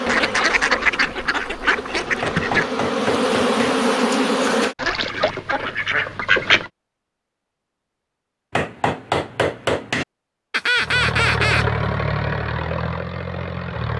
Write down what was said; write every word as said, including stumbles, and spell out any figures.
(no speech)